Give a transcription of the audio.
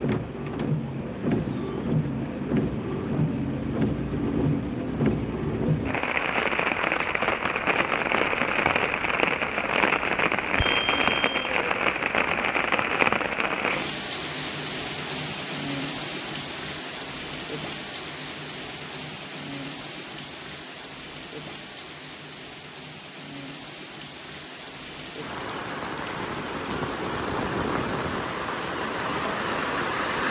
(no speech)